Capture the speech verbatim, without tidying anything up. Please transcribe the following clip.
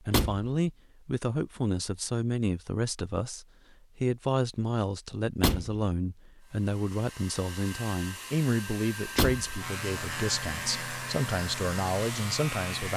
And finally, with the hopefulness of so many of the rest of us, he advised Miles to let matters alone, and they would right themselves in time. Amory believed that tradespeople gave her discounts, sometimes to her knowledge and sometimes without